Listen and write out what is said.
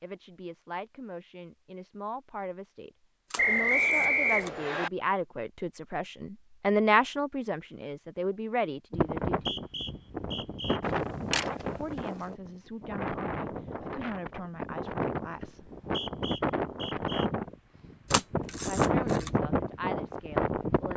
if it should be a slight commotion in a small part of a state, the militia of the residue would be adequate to its suppression, and the national presumption is that they would be ready to do their duty. The 48 marked as a swoop down upon me. I could not have torn my eyes from the glass. By throwing himself into either scale, will